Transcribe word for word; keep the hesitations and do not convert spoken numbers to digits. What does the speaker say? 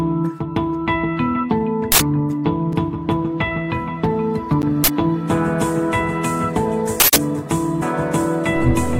(no speech)